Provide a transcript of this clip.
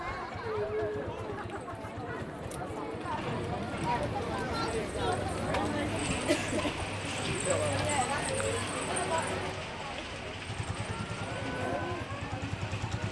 (no speech)